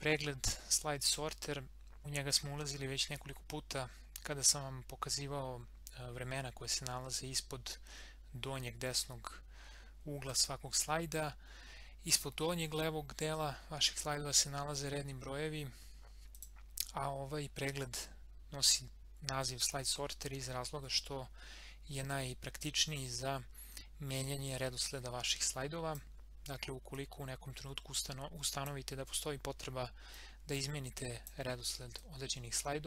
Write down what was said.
pregled slide sorter, u njega smo ulazili već nekoliko puta kada sam vam pokazivao vremena koje se nalaze ispod donjeg desnog ugla svakog slajda. Ispod donjeg levog dela vaših slajdova se nalaze redni brojevi, a ovaj pregled nosi naziv slide sorter iz razloga što je najpraktičniji za menjanje redosleda vaših slajdova. Dakle, ukoliko u nekom trenutku ustanovite da postoji potreba da izmenite redosled određenih slajdova,